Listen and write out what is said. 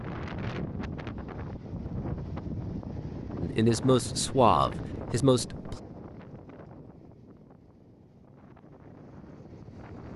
In his most suave, his most